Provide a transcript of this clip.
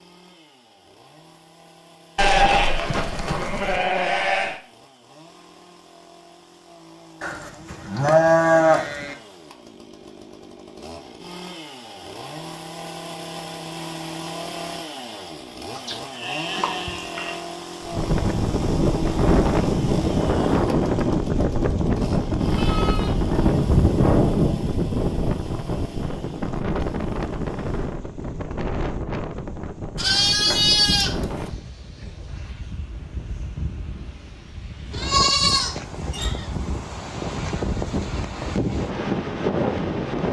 (no speech)